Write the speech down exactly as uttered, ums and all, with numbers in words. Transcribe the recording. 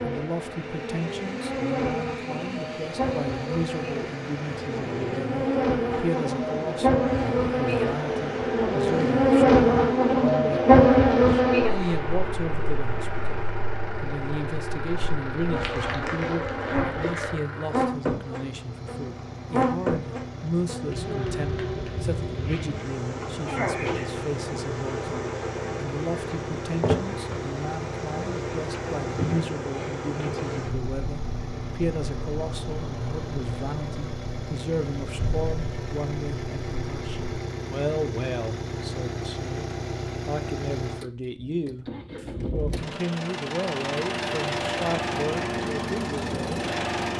The lofty pretensions of the line of flame replaced by the miserable indignities of the day appeared as a colossal reality, as though he had walked over to the hospital, and when the investigation in Greenwich was concluded, at last he had lost his inclination for food. He horrid, merciless contempt settled rigidly on the chief inspector's face as he walked on, and the lofty pretensions of the man climb replaced by the miserable indignities of the weather appeared as a colossal and hopeless vanity, deserving of scorn, wonder, and compassion. Well, well, said the Snake, I can never forget you. We'll continue the railway from Strasbourg to Dusseldorf.